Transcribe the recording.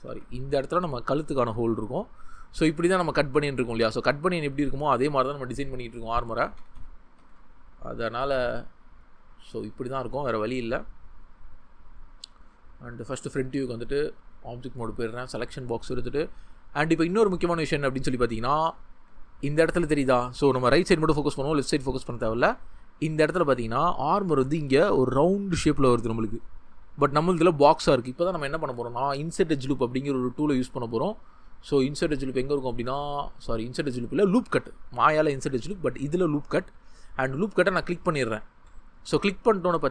Sorry, இந்த இடத்துல நம்ம கழுத்துக்கான ஹோல் இருக்கும். ஸோ இப்படி தான் நம்ம கட் பண்ணிட்டு இருக்கோம் இல்லையா. ஸோ கட் பண்ணி எப்படி இருக்குமோ அதே மாதிரி தான் நம்ம டிசைன் பண்ணிகிட்டு இருக்கோம் ஆர்மரை. அதனால் ஸோ இப்படி தான் இருக்கும், வேறு வழி இல்லை. அண்டு ஃபஸ்ட்டு ஃப்ரண்ட் வியூக்கு வந்துட்டு ஆப்ஜெக்ட் மோடு போயிடுறேன், செலெக்ஷன் பாக்ஸ் எடுத்துகிட்டு. அண்ட் இப்போ இன்னொரு முக்கியமான விஷயம் அப்படின்னு சொல்லி பார்த்தீங்கன்னா, இந்த இடத்துல தெரியுதா. ஸோ நம்ம ரைட் சைடு மட்டும் ஃபோக்கஸ் பண்ணுவோம், லெஃப்ட் சைடு ஃபோக்கஸ் பண்ண தேவையில்ல. இந்த இடத்துல பார்த்தீங்கன்னா ஆர்மர் வந்து இங்கே ஒரு ரவுண்டு ஷேப்பில் வருது நம்மளுக்கு. பட் நம்மளதில் பாக்ஸாக இருக்குது. இப்போ தான் நம்ம என்ன பண்ண போகிறோம்னா இன்செர்ட் எட்ஜ் லூப் அப்படிங்கிற ஒரு டூலை யூஸ் பண்ண போகிறோம். ஸோ இன்செர்ட் எட்ஜ் லூப் எங்கே இருக்கும் அப்படின்னா, சாரி இன்செர்ட் எட்ஜ் லூப்பில் loop cut, மாயால் insert edge loop, but இதில் லூப் கட். அண்ட் லூப் கட்டை நான் கிளிக் பண்ணிடுறேன். So click பண்ணிட்டோன்னு